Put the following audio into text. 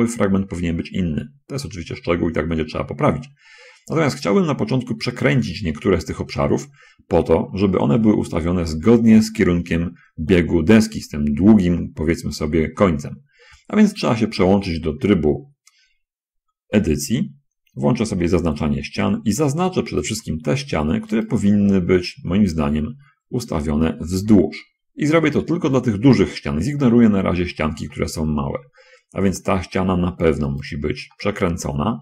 fragment powinien być inny. To jest oczywiście szczegół i tak będzie trzeba poprawić. Natomiast chciałbym na początku przekręcić niektóre z tych obszarów po to, żeby one były ustawione zgodnie z kierunkiem biegu deski, z tym długim, powiedzmy sobie, końcem. A więc trzeba się przełączyć do trybu edycji, włączę sobie zaznaczanie ścian i zaznaczę przede wszystkim te ściany, które powinny być, moim zdaniem, ustawione wzdłuż. I zrobię to tylko dla tych dużych ścian. Zignoruję na razie ścianki, które są małe. A więc ta ściana na pewno musi być przekręcona.